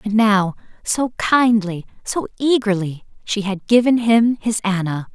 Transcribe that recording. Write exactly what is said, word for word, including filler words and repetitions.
And now, so kindly, so eagerly, she had given him his Anna.